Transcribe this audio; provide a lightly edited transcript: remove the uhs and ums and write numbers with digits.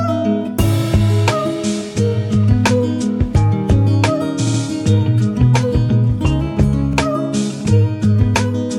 (no speech)